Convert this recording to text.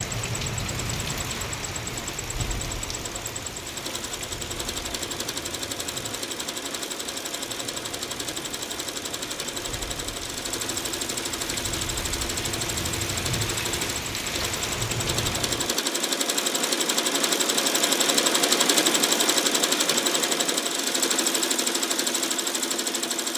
(no speech)